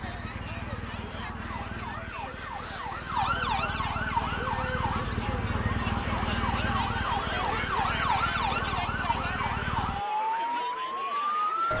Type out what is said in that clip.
(no speech)